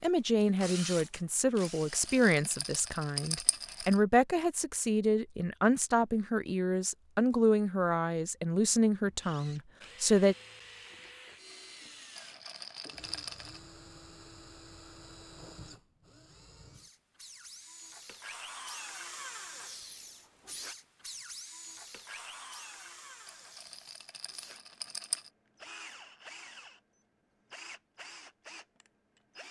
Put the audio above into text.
Emma Jane had enjoyed considerable experience of this kind, and Rebecca had succeeded in unstopping her ears, ungluing her eyes, and loosening her tongue, so that